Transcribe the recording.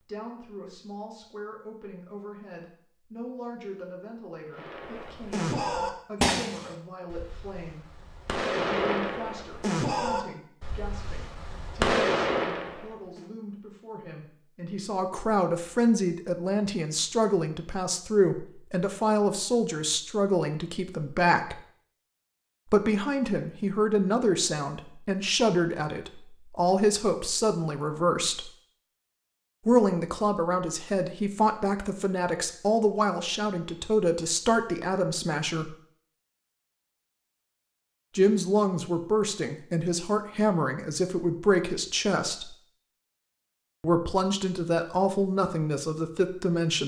Down through a small square opening overhead, no larger than a ventilator, it came, a glimmer of violet flame. Moving faster, panting, gasping. Together, portals loomed before him, and he saw a crowd of frenzied Atlanteans struggling to pass through, and a file of soldiers struggling to keep them back. But behind him he heard another sound, and shuddered at it. All his hopes suddenly reversed. Whirling the club around his head, he fought back the fanatics, all the while shouting to Tota to start the Atom Smasher. Jim's lungs were bursting, and his heart hammering as if it would break his chest. We're plunged into that awful nothingness of the 5th dimension.